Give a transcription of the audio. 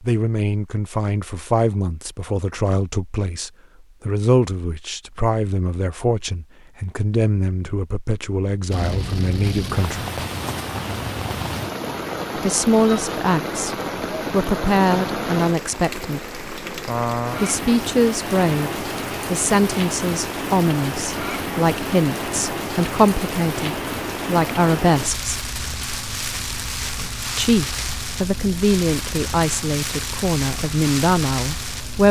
They remained confined for 5 months before the trial took place, the result of which deprived them of their fortune and condemned them to a perpetual exile from their native country. His smallest acts were prepared and unexpected. His speeches brave, his sentences ominous, like hints, and complicated, like arabesques. Chief of a conveniently isolated corner of Mindanao,